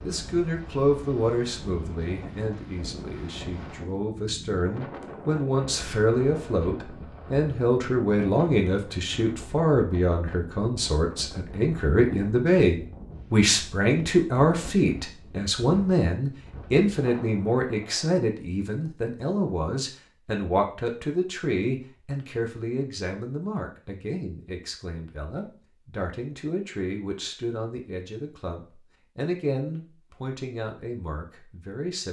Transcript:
The schooner clove the water smoothly and easily as she drove astern when once fairly afloat, and held her way long enough to shoot far beyond her consorts at anchor in the bay. We sprang to our feet as one man, infinitely more excited even than Ella was, and walked up to the tree and carefully examined the mark. "Again," exclaimed Ella, darting to a tree which stood on the edge of the clump, and again pointing out a mark very similar